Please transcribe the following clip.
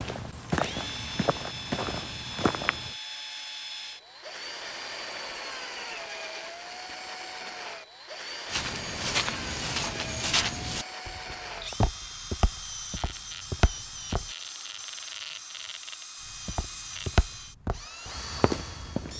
(no speech)